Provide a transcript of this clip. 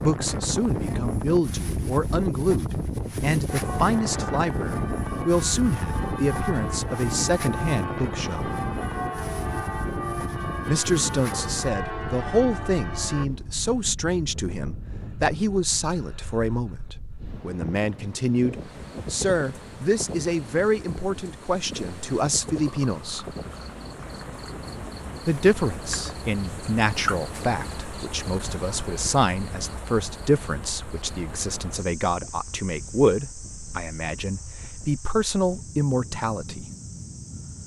Books soon become mildewed or unglued, and the finest library will soon have the appearance of a second-hand bookshop. Mr. Stuntz said the whole thing seemed so strange to him that he was silent for a moment. When the man continued, "Sir, this is a very important question to us Filipinos. The difference in natural fact, which most of us would assign as the first difference which the existence of a god ought to make, would, I imagine, be personal immortality.